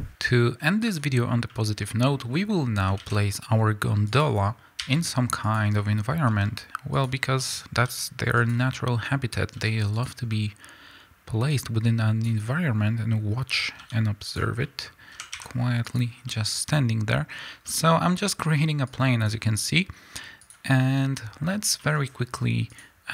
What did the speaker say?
To end this video on the positive note, we will now place our gondola in some kind of environment. Well, because that's their natural habitat. They love to be placed within an environment and watch and observe it quietly, just standing there. So I'm just creating a plane, as you can see, and let's very quickly